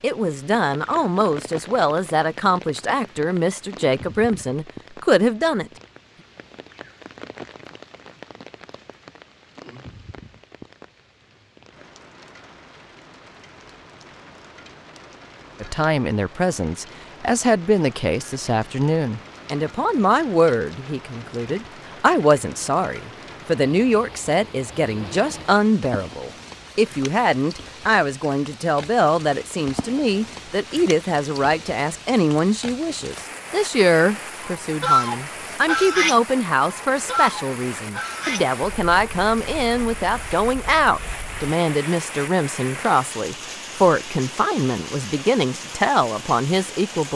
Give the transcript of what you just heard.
It was done almost as well as that accomplished actor, Mr. Jacob Remsen, could have done it. A time in their presence, as had been the case this afternoon. And upon my word, he concluded, I wasn't sorry, for the New York set is getting just unbearable. If you hadn't, I was going to tell Belle that it seems to me that Edith has a right to ask anyone she wishes. This year, pursued Harmon, I'm keeping open house for a special reason. The devil can I come in without going out? Demanded Mr. Remsen crossly, for confinement was beginning to tell upon his equable